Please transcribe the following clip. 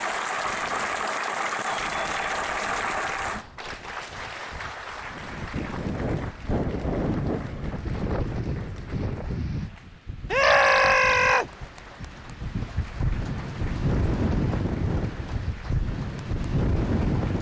(no speech)